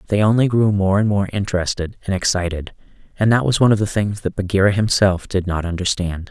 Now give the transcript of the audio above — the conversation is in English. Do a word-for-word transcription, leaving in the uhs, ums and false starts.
They only grew more and more interested and excited, and that was one of the things that Bagheera himself did not understand.